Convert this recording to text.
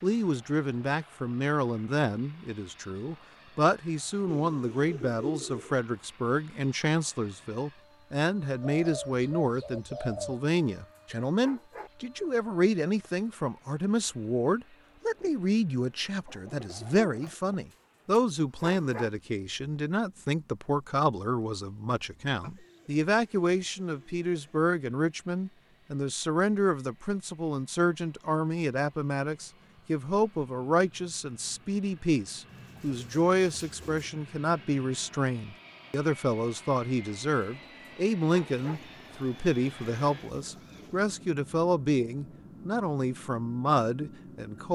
Lee was driven back from Maryland then, it is true, but he soon won the great battles of Fredericksburg and Chancellorsville and had made his way north into Pennsylvania. Gentlemen, did you ever read anything from Artemus Ward? Let me read you a chapter that is very funny. Those who planned the dedication did not think the poor cobbler was of much account. The evacuation of Petersburg and Richmond and the surrender of the principal insurgent army at Appomattox give hope of a righteous and speedy peace, whose joyous expression cannot be restrained. The other fellows thought he deserved. Abe Lincoln, through pity for the helpless, rescued a fellow being not only from mud and cold,